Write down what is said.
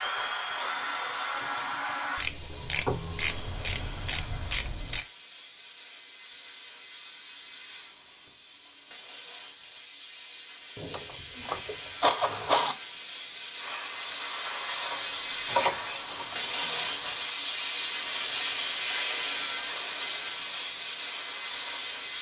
(no speech)